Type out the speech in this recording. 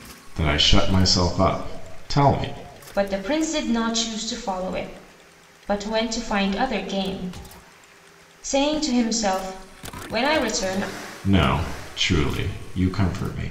Then I shut myself up. Tell me. But the prince did not choose to follow it, but went to find other game, saying to himself, "When I return..." No, truly, you comfort me.